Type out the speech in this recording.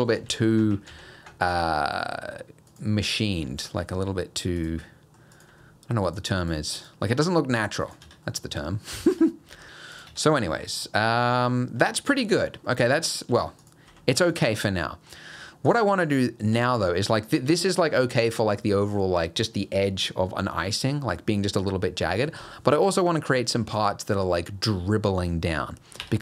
bit too machined, like a little bit too, I don't know what the term is. Like, it doesn't look natural. That's the term. So anyways, that's pretty good. Okay, that's, well, it's okay for now. What I want to do now, though, is like, this is like okay for like the overall, like just the edge of an icing, like being just a little bit jagged. But I also want to create some parts that are like dribbling down.